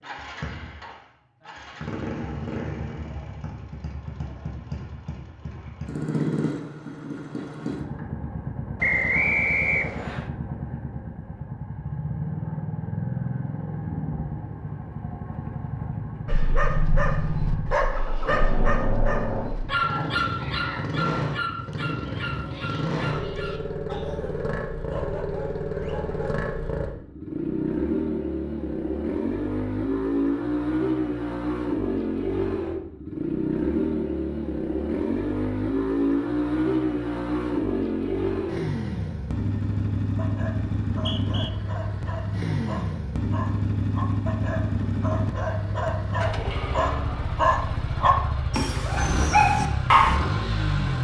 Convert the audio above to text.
(no speech)